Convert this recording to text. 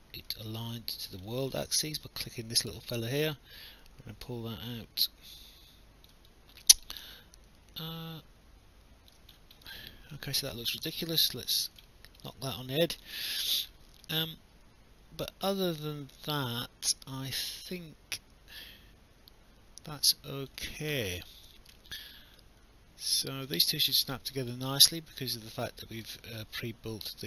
it aligned to the world axis by clicking this little fella here and pull that out. Okay, so that looks ridiculous. Let's knock that on the head. But other than that, I think that's okay. So these two should snap together nicely because of the fact that we've pre-built